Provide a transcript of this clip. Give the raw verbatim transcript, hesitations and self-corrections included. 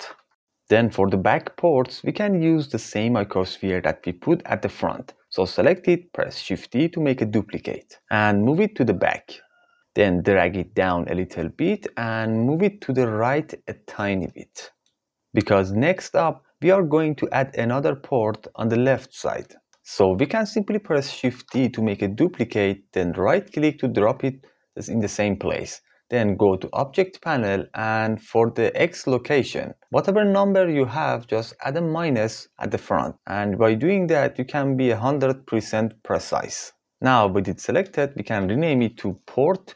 left. Then for the back ports, we can use the same icosphere that we put at the front. So select it, press Shift D to make a duplicate and move it to the back. Then drag it down a little bit and move it to the right a tiny bit. Because next up, we are going to add another port on the left side. So we can simply press Shift D to make a duplicate, then right click to drop it in the same place. Then go to Object Panel, and for the X location, whatever number you have, just add a minus at the front. And by doing that, you can be one hundred percent precise. Now with it selected, we can rename it to port